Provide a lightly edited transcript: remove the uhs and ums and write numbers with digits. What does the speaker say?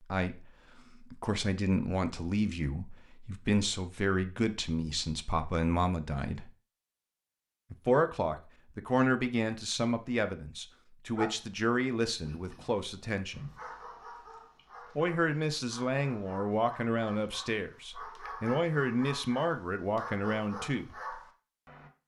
Of course, I didn't want to leave you. You've been so very good to me since Papa and Mama died. At 4 o'clock, the coroner began to sum up the evidence, to which the jury listened with close attention. I heard Mrs. Langmore walking around upstairs, and I heard Miss Margaret walking around too.